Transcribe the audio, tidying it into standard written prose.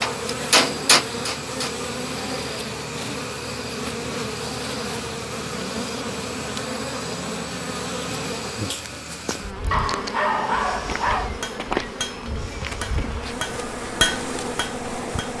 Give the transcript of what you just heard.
(no speech)